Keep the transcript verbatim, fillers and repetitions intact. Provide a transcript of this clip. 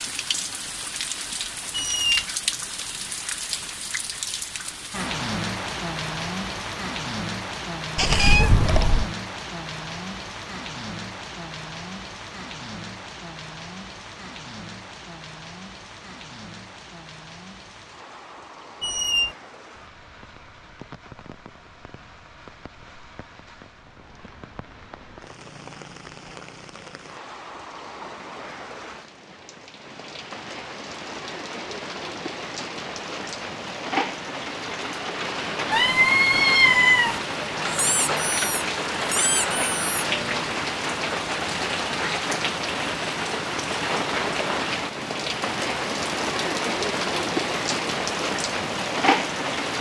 (no speech)